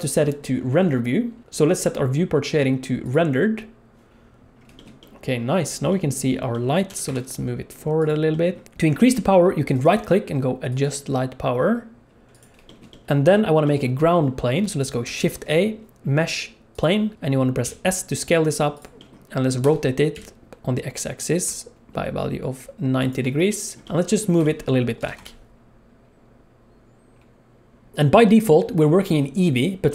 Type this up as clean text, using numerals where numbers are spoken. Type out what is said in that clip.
to set it to render view. So let's set our viewport shading to rendered. Okay, nice. Now we can see our light. So let's move it forward a little bit. To increase the power, you can right click and go adjust light power. And then I want to make a ground plane. So let's go Shift A, mesh plane. And you want to press S to scale this up. And let's rotate it on the x-axis by a value of 90 degrees. And let's just move it a little bit back. And by default, we're working in Eevee, but